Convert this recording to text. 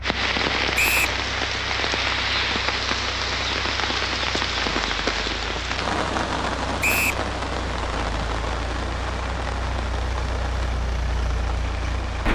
(no speech)